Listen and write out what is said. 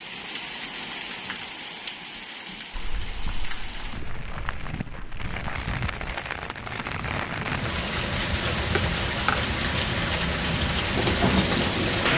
(no speech)